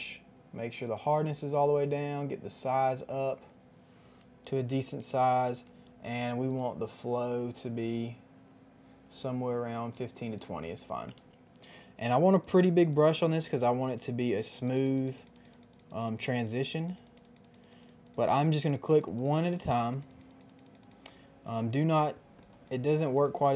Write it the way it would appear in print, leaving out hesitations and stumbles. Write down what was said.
Make sure the hardness is all the way down. Get the size up to a decent size. And we want the flow to be somewhere around 15 to 20 is fine. And I want a pretty big brush on this because I want it to be a smooth transition. But I'm just going to click one at a time. It doesn't work quite